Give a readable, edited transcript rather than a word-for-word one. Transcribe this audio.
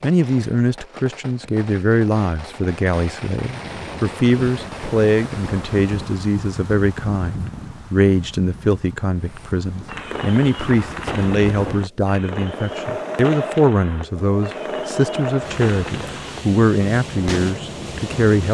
Many of these earnest Christians gave their very lives for the galley slave, for fevers, plague, and contagious diseases of every kind raged in the filthy convict prisons, and many priests and lay helpers died of the infection. They were the forerunners of those Sisters of Charity who were in after years to carry